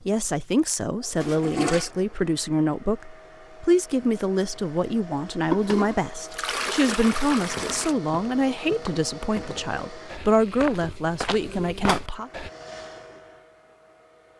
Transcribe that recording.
"Yes, I think so," said Lillian briskly, producing her notebook. "Please give me the list of what you want, and I will do my best. She has been promised it so long, and I hate to disappoint the child, but our girl left last week, and I cannot